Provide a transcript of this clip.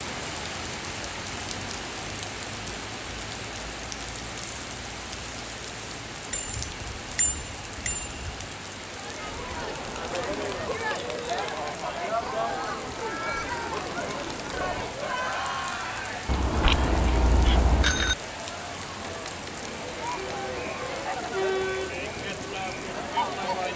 (no speech)